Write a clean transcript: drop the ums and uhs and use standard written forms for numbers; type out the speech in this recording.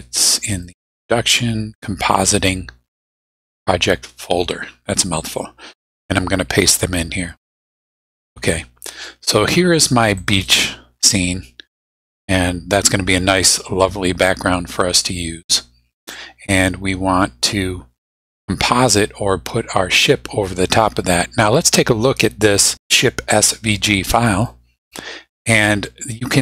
It's in the Production Compositing Project folder. That's a mouthful. And I'm going to paste them in here. Okay, so here is my beach scene. And that's going to be a nice, lovely background for us to use. And we want to composite or put our ship over the top of that. Now let's take a look at this ship SVG file. And you can